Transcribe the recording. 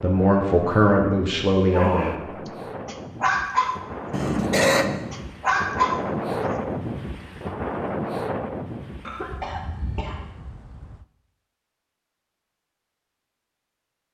The mournful current moves slowly on.